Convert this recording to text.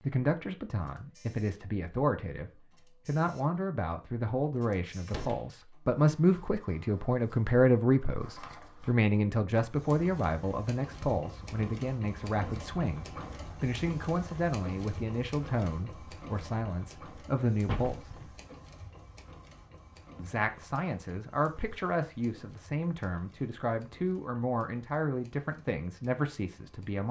The conductor's baton, if it is to be authoritative, cannot wander about through the whole duration of the pulse, but must move quickly to a point of comparative repose, remaining until just before the arrival of the next pulse, when it again makes a rapid swing, finishing coincidentally with the initial tone, or silence, of the new pulse. Exact sciences are a picturesque use of the same term to describe two or more entirely different things never ceases to be a